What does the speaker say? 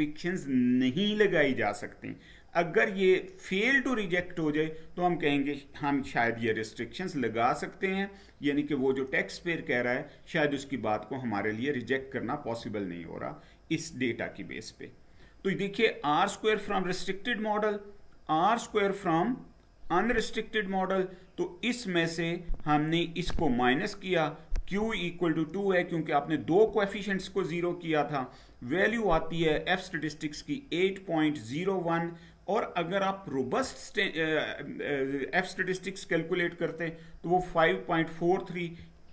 Restrictions नहीं लगाई जा सकती। अगर ये फेल टू रिजेक्ट हो जाए तो हम कहेंगे हम शायद ये रिस्ट्रिक्शंस लगा सकते हैं, यानी कि वो जो टैक्स पेयर कह रहा है शायद उसकी बात को हमारे लिए रिजेक्ट करना पॉसिबल नहीं हो रहा इस डेटा की बेस पे। तो देखिए are square from restricted model, are square from unrestricted model, तो इसमें से हमने इसको माइनस किया, Q इक्वल टू 2 है क्योंकि आपने दो कोएफिशिएंट्स को जीरो किया था। वैल्यू आती है एफ स्टैटिस्टिक्स की 8.01, और अगर आप रोबस्ट एफ स्टैटिस्टिक्स कैलकुलेट करते तो वो 5.43